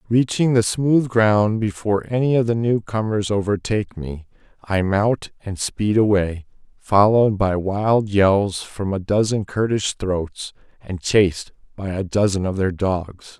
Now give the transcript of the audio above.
Reaching the smooth ground before any of the newcomers overtake me, I mount and speed away, followed by wild yells from a dozen Kurdish throats and chased by a dozen of their dogs.